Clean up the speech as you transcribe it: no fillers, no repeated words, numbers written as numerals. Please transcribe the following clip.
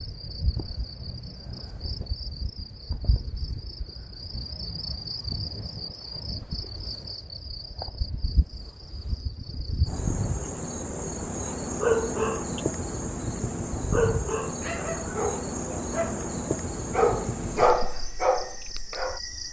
(no speech)